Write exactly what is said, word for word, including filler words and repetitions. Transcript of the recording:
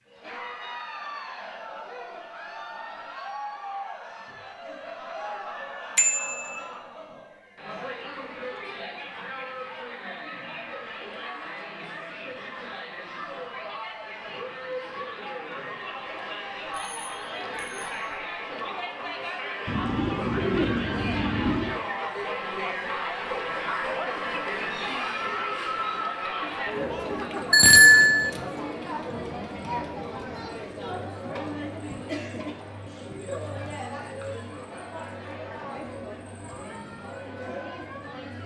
(no speech)